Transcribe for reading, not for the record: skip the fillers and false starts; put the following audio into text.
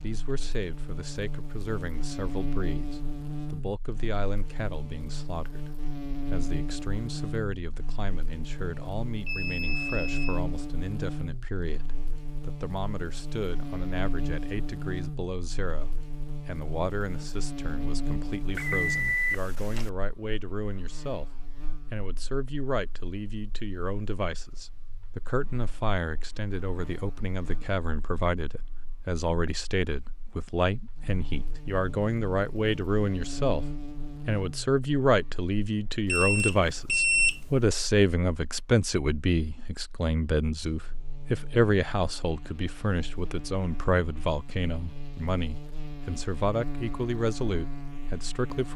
These were saved for the sake of preserving several breeds, the bulk of the island cattle being slaughtered, as the extreme severity of the climate ensured all meat remaining fresh for almost an indefinite period. The thermometer stood on an average at 8 degrees below zero, and the water in the cistern was completely frozen. You are going the right way to ruin yourself, and it would serve you right to leave you to your own devices. The curtain of fire extended over the opening of the cavern provided it, as already stated, with light and heat. You are going the right way to ruin yourself, and it would serve you right to leave you to your own devices. What a saving of expense it would be, exclaimed Ben-Zoof, if every household could be furnished with its own private volcano. Money, and Servadac, equally resolute, had strictly